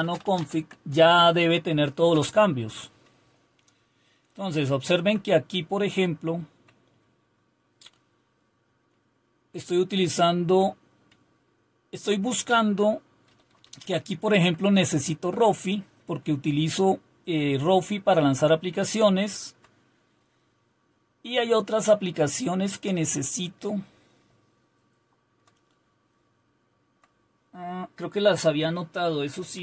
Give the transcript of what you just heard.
config ya debe tener todos los cambios. Entonces observen que aquí, por ejemplo, estoy buscando que aquí, por ejemplo, necesito Rofi, porque utilizo Rofi para lanzar aplicaciones, y hay otras aplicaciones que necesito. Creo que las había anotado, eso sí.